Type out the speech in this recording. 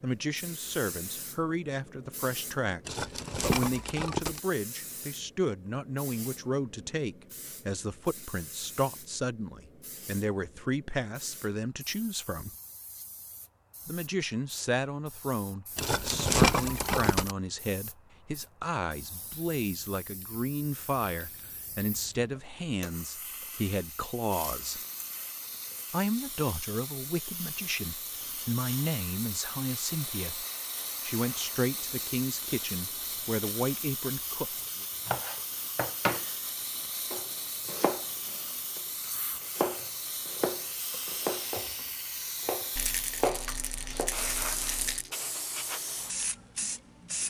The magician's servants hurried after the fresh tracks, but when they came to the bridge, they stood not knowing which road to take, as the footprints stopped suddenly, and there were 3 paths for them to choose from. The magician sat on a throne, a sparkling crown on his head. His eyes blazed like a green fire, and instead of hands, he had claws. "I am the daughter of a wicked magician, and my name is Hyacinthia." She went straight to the king's kitchen, where the white-aproned cook